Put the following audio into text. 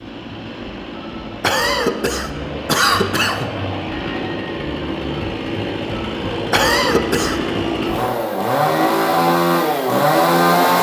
(no speech)